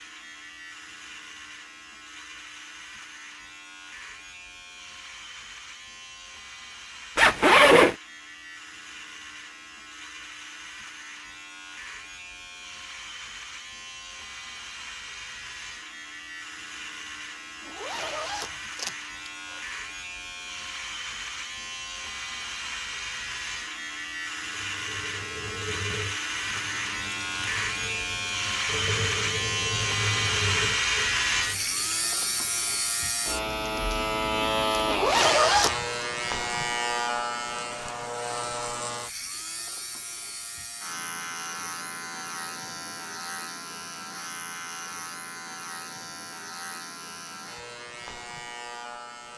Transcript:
(no speech)